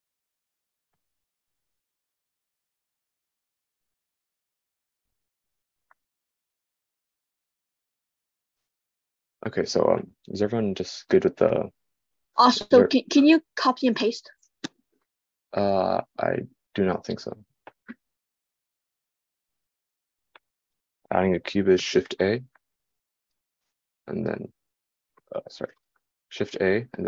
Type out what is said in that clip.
Okay, so is everyone just good with the? Also, can you copy and paste? I do not think so. Adding a cube is Shift A, and then Shift A, and